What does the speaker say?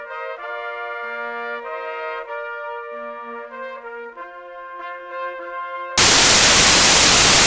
(no speech)